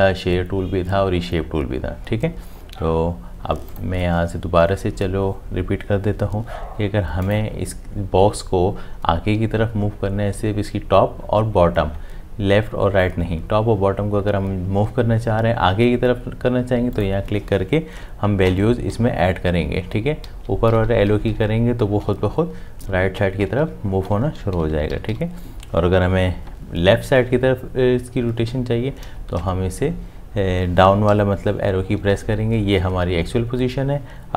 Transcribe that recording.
Share tool भी था और रीशेप टूल भी था, ठीक है। तो अब मैं यहाँ से दोबारा से चलो रिपीट कर देता हूँ कि अगर हमें इस बॉक्स को आगे की तरफ मूव करना है, सिर्फ इसकी टॉप और बॉटम, लेफ़्ट और राइट नहीं, टॉप और बॉटम को अगर हम मूव करना चाह रहे हैं, आगे की तरफ करना चाहेंगे तो यहाँ क्लिक करके हम वैल्यूज़ इसमें ऐड करेंगे, ठीक है। ऊपर और एलो की करेंगे तो वो खुद ब खुद राइट साइड की तरफ मूव होना शुरू हो जाएगा, ठीक है। और अगर हमें लेफ़्ट साइड की तरफ इसकी रोटेशन चाहिए तो हम इसे डाउन वाला मतलब एरो की प्रेस करेंगे, ये हमारी एक्चुअल पोजीशन है।